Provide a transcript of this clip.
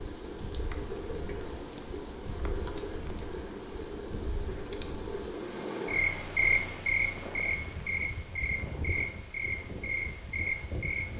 (no speech)